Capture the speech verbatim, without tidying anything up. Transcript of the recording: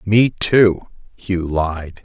Me too, Hugh lied.